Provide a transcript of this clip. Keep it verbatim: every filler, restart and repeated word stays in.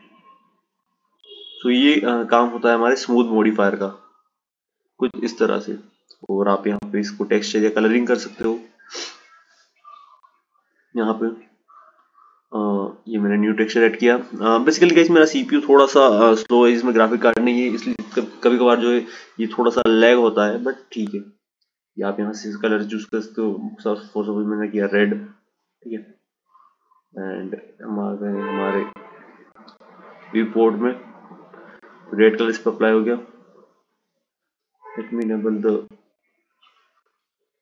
तो ये आ, काम होता है हमारे स्मूथ मॉडिफायर का कुछ इस तरह से। और आप यहाँ पे इसको टेक्सचर या कलरिंग कर सकते हो। यहाँ पे आ, ये मैंने न्यू टेक्सचर ऐड किया। बेसिकली गाइस मेरा सीपीयू थोड़ा सा स्लो है, इसमें ग्राफिक कार्ड नहीं है, इसलिए कभी कभार जो है ये थोड़ा सा लैग होता है, बट ठीक है। ये आप यहाँ से कलर चूज कर सकते हो। फॉर सपोज मैंने किया रेड, ठीक है। एंड हमारे हमारे व्यू पोर्ट में रेड कलर इस पर अप्लाई हो गया। Let me enable the